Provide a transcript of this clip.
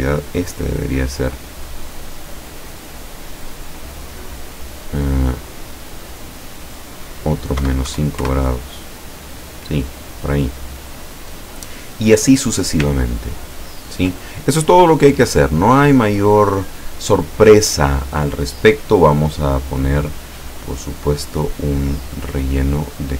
Este debería ser otros menos 5 grados. Sí, por ahí. Y así sucesivamente. ¿Sí? Eso es todo lo que hay que hacer. No hay mayor sorpresa al respecto. Vamos a poner, por supuesto, un relleno de